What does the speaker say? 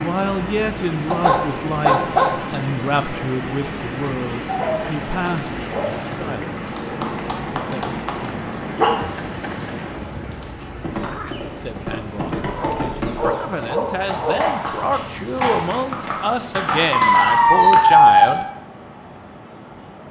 While yet in love with life and enraptured with the world, he passed silent, said Pangloss. Providence has then brought you amongst us again, my poor child.